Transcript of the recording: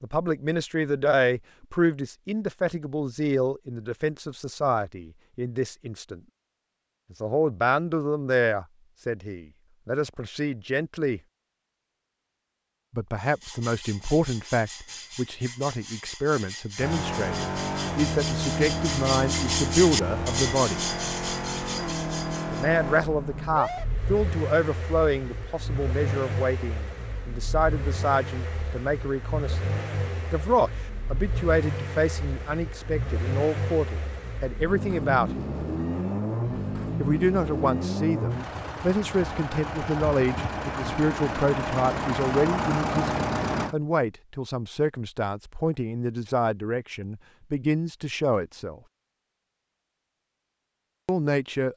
The public ministry of the day proved its indefatigable zeal in the defence of society in this instance. "There's a whole band of them there," said he. "Let us proceed gently." But perhaps the most important fact which hypnotic experiments have demonstrated is that the subjective mind is the builder of the body. The mad rattle of the cart filled to overflowing the possible measure of waiting, and decided the sergeant to make a reconnaissance. Gavroche, habituated to facing the unexpected in all quarters, had everything about him. If we do not at once see them, let us rest content with the knowledge that the spiritual prototype is already in existence, and wait till some circumstance pointing in the desired direction begins to show itself. All nature